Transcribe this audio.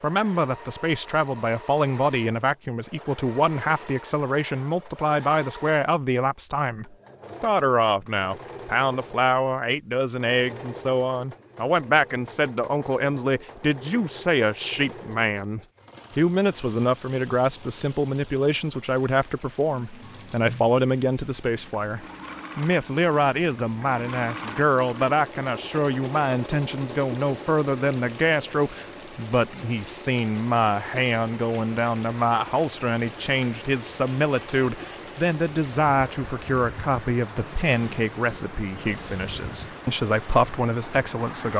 Remember that the space traveled by a falling body in a vacuum is equal to 1/2 the acceleration multiplied by the square of the elapsed time. Start her off now. Pound of flour, 8 dozen eggs, and so on. I went back and said to Uncle Emsley, "Did you say a sheep man?" 2 minutes was enough for me to grasp the simple manipulations which I would have to perform, and I followed him again to the space flyer. Miss Learot is a mighty nice girl, but I can assure you my intentions go no further than the gastro. But he seen my hand going down to my holster and he changed his similitude. Then the desire to procure a copy of the pancake recipe, he finishes, as I puffed one of his excellent cigars.